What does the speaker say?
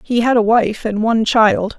He had a wife and one child,